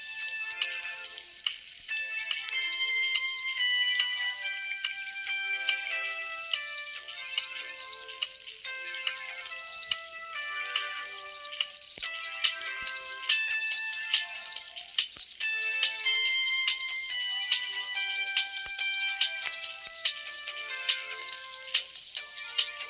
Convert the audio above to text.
(no speech)